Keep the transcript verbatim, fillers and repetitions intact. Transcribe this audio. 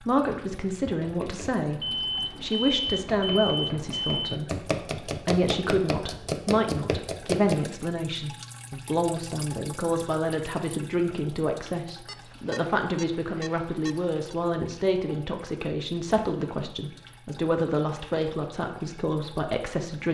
Margaret was considering what to say. She wished to stand well with Missus Thornton, and yet she could not, might not, give any explanation. Long-standing, caused by Leonard's habit of drinking to excess, that the fact of his becoming rapidly worse while in a state of intoxication settled the question as to whether the last fatal attack was caused by excess of drink